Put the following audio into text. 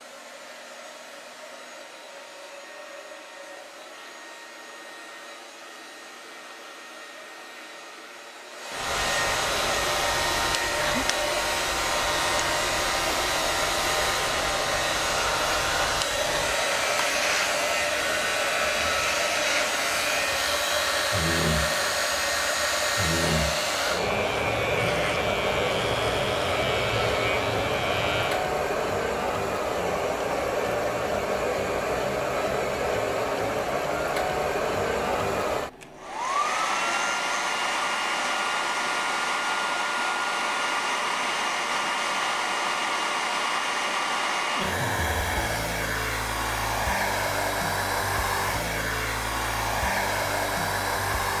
(no speech)